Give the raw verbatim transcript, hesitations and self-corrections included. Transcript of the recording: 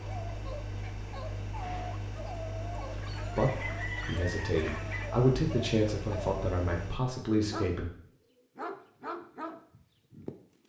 But, he hesitated, I would take the chance if I thought that I might possibly escape and